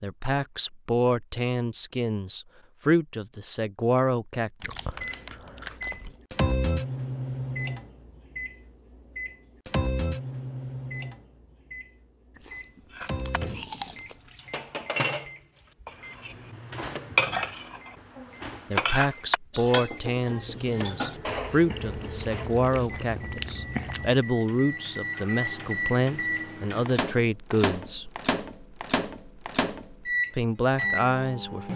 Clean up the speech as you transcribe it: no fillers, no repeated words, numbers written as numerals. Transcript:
Their packs bore tanned skins, fruit of the saguaro cactus. Their packs bore tanned skins, fruit of the saguaro cactus, edible roots of the mescal plant, and other trade goods. Black eyes were